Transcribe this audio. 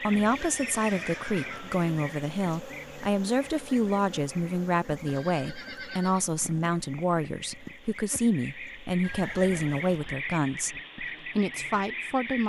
On the opposite side of the creek, going over the hill, I observed a few lodges moving rapidly away, and also some mounted warriors who could see me and who kept blazing away with their guns. In its fight for